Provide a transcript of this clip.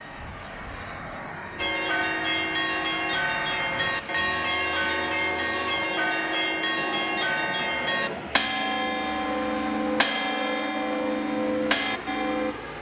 (no speech)